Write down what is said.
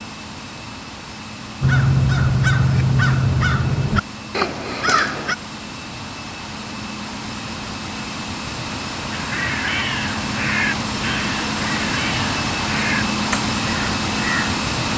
(no speech)